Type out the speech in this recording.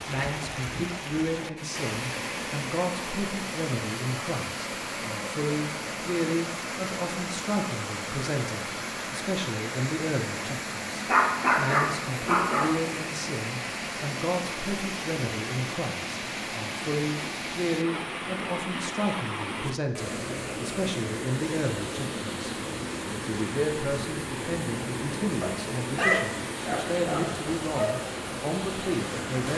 Man's complete ruin in sin and God's perfect remedy in Christ are fully, clearly, and often strikingly presented, especially in the earlier chapters. Man's complete ruin in sin and God's perfect remedy in Christ are fully, clearly, and often strikingly presented, especially in the earlier chapters. Do we hear persons defending the continuance of a position which they admit to be wrong, on the plea that they